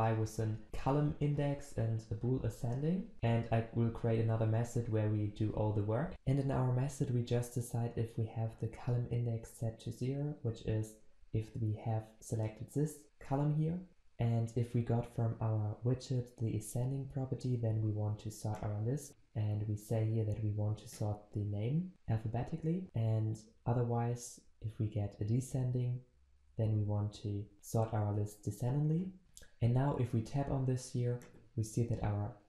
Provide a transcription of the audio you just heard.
with a column index and a bool ascending, and I will create another method where we do all the work. And in our method we just decide if we have the column index set to 0, which is if we have selected this column here, and if we got from our widget the ascending property, then we want to sort our list, and we say here that we want to sort the name alphabetically, and otherwise if we get a descending, then we want to sort our list descendingly. And now if we tap on this here, we see that our